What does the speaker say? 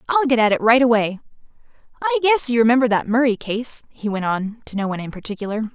I'll get at it right away. I guess you remember that Murray case, he went on, to no one in particular.